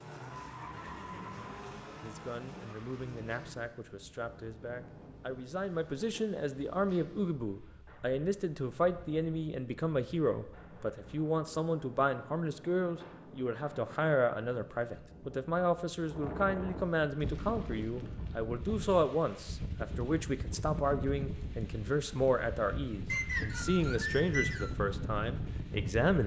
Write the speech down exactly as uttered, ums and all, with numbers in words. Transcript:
his gun and removing the knapsack which was strapped to his back. "I resigned my position as the army of Ugebu. I enlisted to fight the enemy and become a hero. But if you want someone to bind harmless girls, you will have to hire another private. But if my officers will kindly command me to conquer you, I will do so at once, after which we can stop arguing and converse more at our ease." And seeing the strangers for the first time, examining